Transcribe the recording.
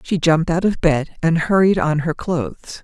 She jumped out of bed and hurried on her clothes.